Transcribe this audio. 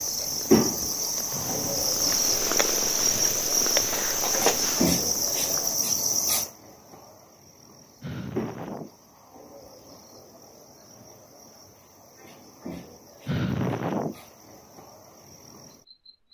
(no speech)